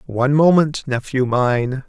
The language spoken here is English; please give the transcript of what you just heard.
One moment, nephew mine.